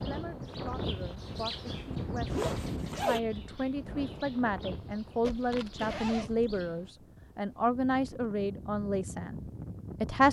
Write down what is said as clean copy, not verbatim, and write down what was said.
Clement Stotterer, fought defeat westward, hired 23 phlegmatic and cold-blooded Japanese laborers, and organized a raid on Laysan. It has